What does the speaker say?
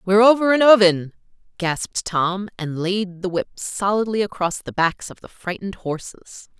"We're over an oven," gasped Tom and laid the whip solidly across the backs of the frightened horses.